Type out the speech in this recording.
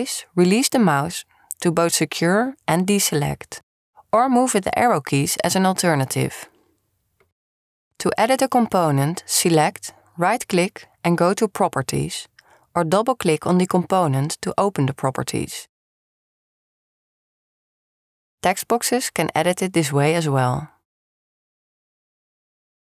release the mouse to both secure and deselect, or move with the arrow keys as an alternative. To edit a component, select, right-click and go to Properties, or double-click on the component to open the properties. Text boxes can edit it this way as well.